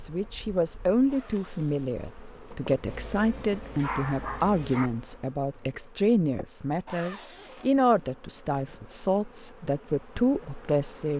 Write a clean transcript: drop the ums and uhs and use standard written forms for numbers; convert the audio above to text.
which he was only too familiar, to get excited and to have arguments about extraneous matters in order to stifle thoughts that were too oppressive